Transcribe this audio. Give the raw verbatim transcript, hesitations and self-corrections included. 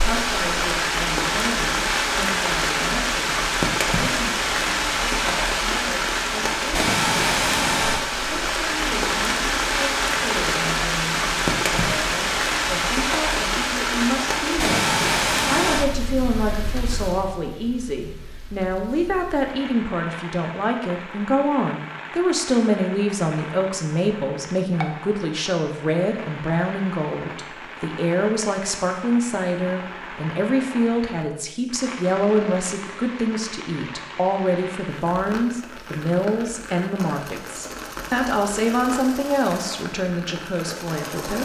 Feeling like a fool so awfully easy. Now leave out that eating part if you don't like it, and go on. There were still many leaves on the oaks and maples, making a goodly show of red and brown and gold. The air was like sparkling cider, and every field had its heaps of yellow and russet good things to eat, all ready for the barns, the mills, and the markets. And I'll save on something else, returned the jocose Philanthropist.